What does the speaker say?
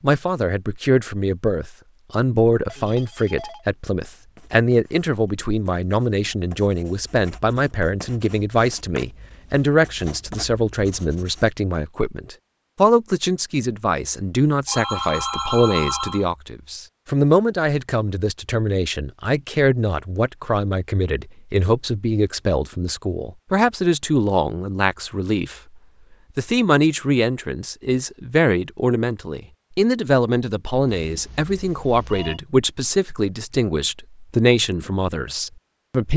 My father had procured for me a berth on board a fine frigate at Plymouth, and the interval between my nomination and joining was spent by my parents in giving advice to me and directions to the several tradesmen respecting my equipment. Follow Kleczynski's advice and do not sacrifice the polonaise to the octaves. From the moment I had come to this determination, I cared not what crime I committed, in hopes of being expelled from the school. Perhaps it is too long and lacks relief. The theme on each re-entrance is varied ornamentally. In the development of the polonaise, everything cooperated which specifically distinguished the nation from others.